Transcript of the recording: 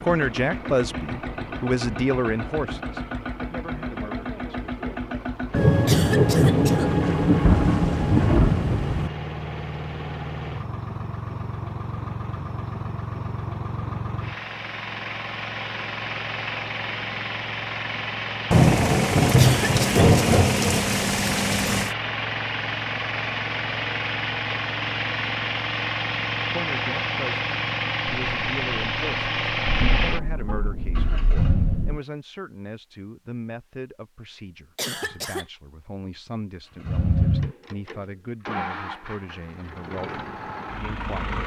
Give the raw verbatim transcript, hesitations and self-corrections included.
Coroner Jack Busby, who is a dealer in horses. I've never had a murder case before. Coroner Jack Busby, who is a dealer in horses, never had a murder case before, and was uncertain as to the method of procedure. He was a bachelor with only some distant relatives, and he thought a good deal of his protege and her welfare. He inquired.